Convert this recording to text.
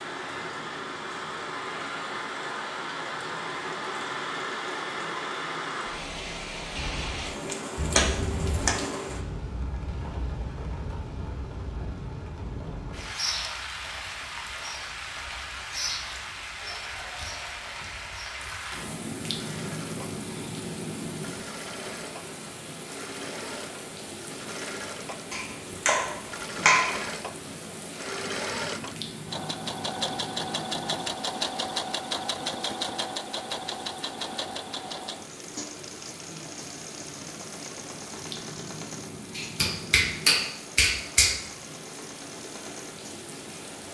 (no speech)